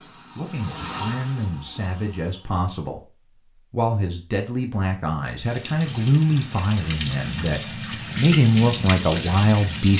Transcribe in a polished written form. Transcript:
looking grim and savage as possible, while his deadly black eyes had a kind of gloomy fire in them that made him look like a wild beast